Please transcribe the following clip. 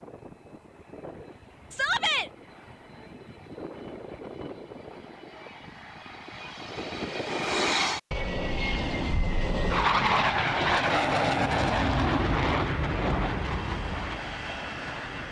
Stop it!